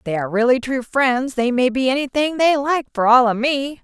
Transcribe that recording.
They are really true friends. They may be anything they like for all of me.